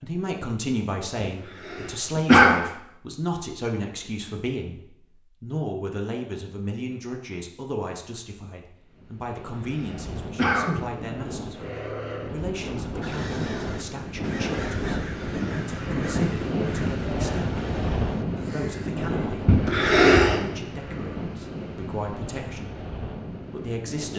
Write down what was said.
And he might continue by saying that a slave's life was not its own excuse for being, nor were the labours of 1,000,000 drudges otherwise justified than by the conveniences which they supplied their masters with. The relations of the Chaldeans and the Scatcherd chieftains were to be considered altogether distinct from those of the Canaanite, whose ancient decorations required protection. But the existence